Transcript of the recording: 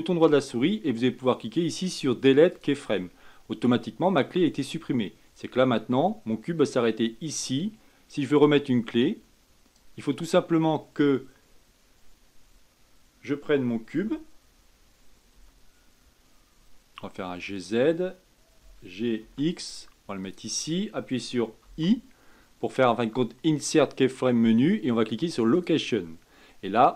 bouton droit de la souris et vous allez pouvoir cliquer ici sur Delete Keyframe. Automatiquement, ma clé a été supprimée. C'est que là maintenant, mon cube va s'arrêter ici. Si je veux remettre une clé, il faut tout simplement que je prenne mon cube. On va faire un GZ, GX, on va le mettre ici, appuyer sur I pour faire en fin de compte Insert Keyframe menu et on va cliquer sur Location. Et là,